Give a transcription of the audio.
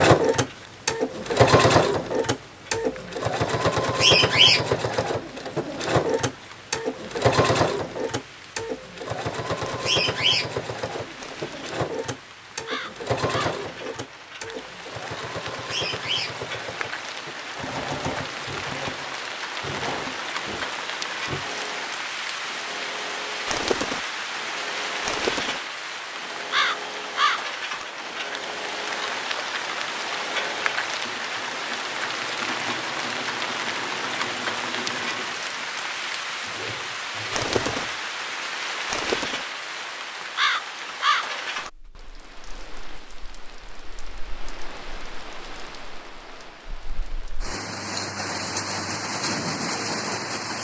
(no speech)